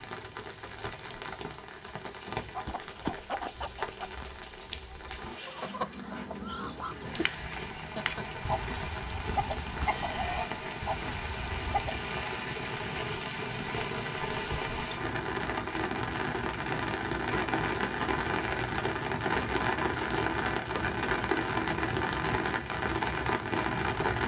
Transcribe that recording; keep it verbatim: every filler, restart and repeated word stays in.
(no speech)